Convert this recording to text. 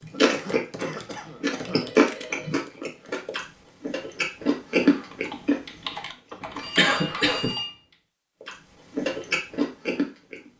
(no speech)